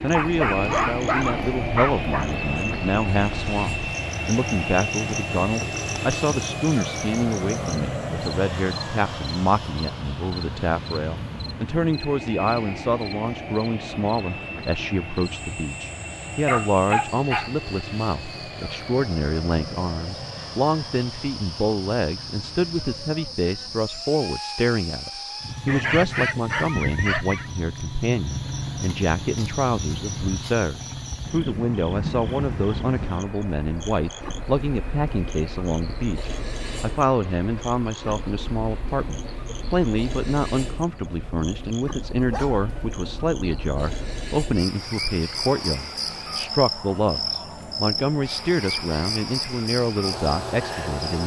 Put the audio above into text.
Then I realized I was in that little hell of mine again, now half swamped. And looking back over the gunnel, I saw the schooner steaming away from me, with the red-haired captain mocking at me over the taffrail, and turning towards the island saw the launch growing smaller as she approached the beach. He had a large, almost lipless mouth, extraordinary length arms, long thin feet and bow legs, and stood with his heavy face thrust forward, staring at us. He was dressed like Montgomery and his white-haired companion, in jacket and trousers of blue serge. Through the window I saw one of those unaccountable men in white, lugging a packing case along the beach. I followed him and found myself in a small apartment, plainly but not uncomfortably furnished, and with its inner door, which was slightly ajar, opening into a paved courtyard. Struck the lugs. Montgomery steered us round and into a narrow little dock excavated in